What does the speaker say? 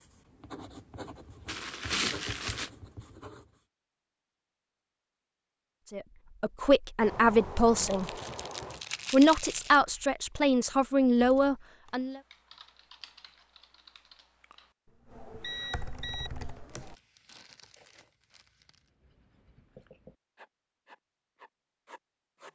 A quick and avid pulsing. Were not its outstretched planes hovering lower and lower?